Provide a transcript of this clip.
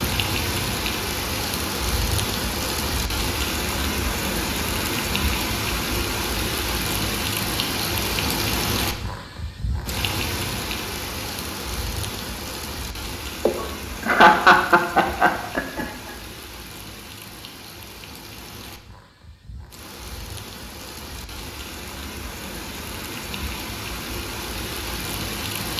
(no speech)